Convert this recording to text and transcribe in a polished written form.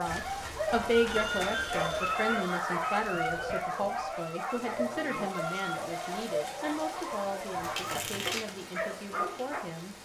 of vague recollections, the friendliness and flattery of Sir Hawkesbury, who had considered him a man that was needed, and most of all the anticipation of the interview before him,